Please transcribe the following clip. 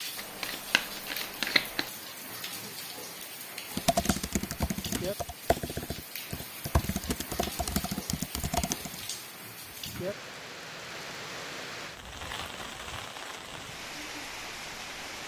Yep.